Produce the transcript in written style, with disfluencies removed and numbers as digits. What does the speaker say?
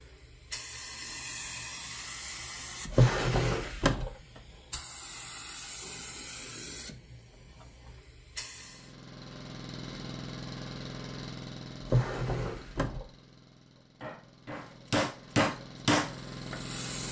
(no speech)